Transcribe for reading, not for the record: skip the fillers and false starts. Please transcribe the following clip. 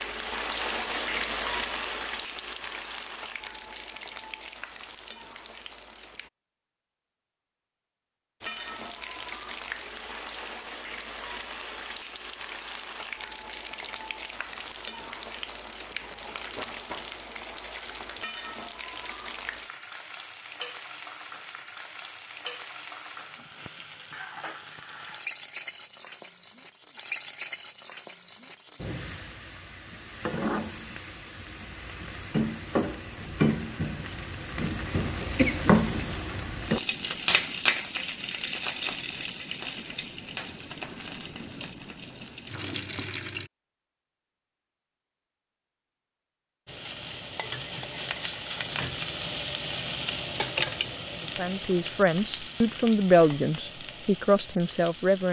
To his friends, food from the Belgians. He crossed himself reverently.